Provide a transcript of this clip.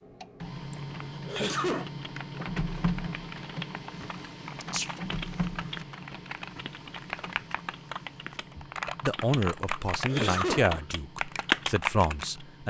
"The honor of passing the night here, Duke," said Franz.